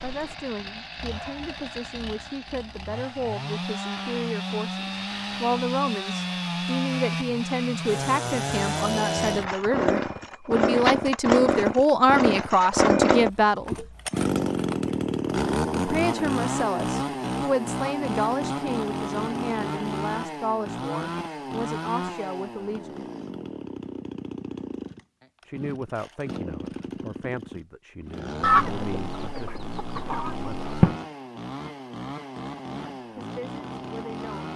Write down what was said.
By thus doing, he obtained a position which he could the better hold with his inferior forces, while the Romans, deeming that he intended to attack their camp on that side of the river, would be likely to move their whole army across and to give battle. Praetor Marcellus, who had slain the Gaulish king with his own hand in the last Gaulish war, was at Ostia with a legion. She knew without thinking of it, or fancied that she knew, that it would be sufficient. His visions, were they known,